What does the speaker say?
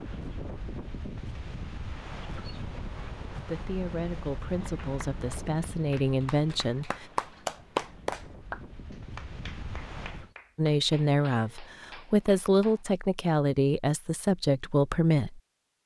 The theoretical principles of this fascinating invention, thereof, with as little technicality as the subject will permit.